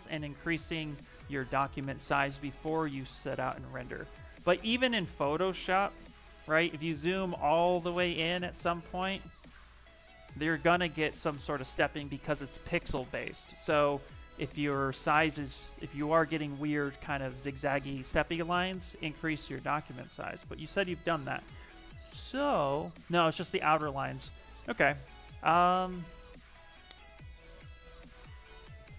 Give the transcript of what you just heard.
and increasing your document size before you set out and render. But even in Photoshop, right, if you zoom all the way in at some point, they're gonna get some sort of stepping because it's pixel based. So if your size is, if you are getting weird kind of zigzaggy steppy lines, increase your document size. But you said you've done that. So, no, it's just the outer lines. Okay.